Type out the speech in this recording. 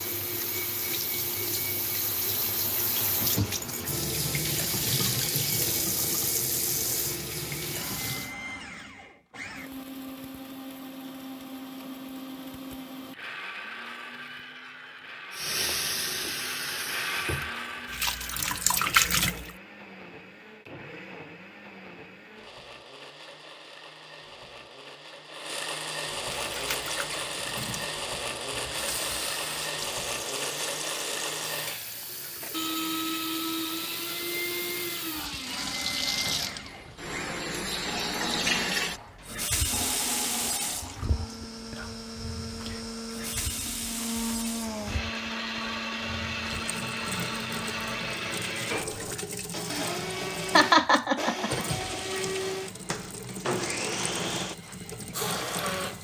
(no speech)